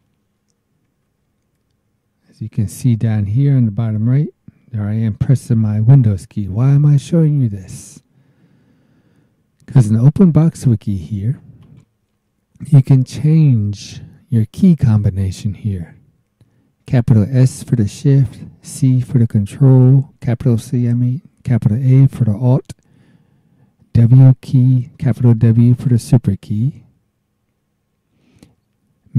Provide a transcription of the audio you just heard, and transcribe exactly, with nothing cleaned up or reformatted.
As you can see down here on the bottom right, there I am pressing my Windows key. Why am I showing you this? Because in the OpenBox Wiki here, you can change your key combination here. Capital S for the Shift, C for the Control, capital C I mean, capital A for the Alt, W key, capital W for the Super key.